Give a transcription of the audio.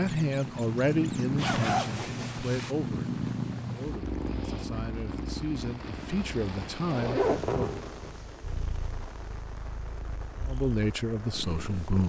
That hand already in the engine, and he played over it motorboy. It's a sign of the season, a feature of the time, vulnerable nature of the social boom.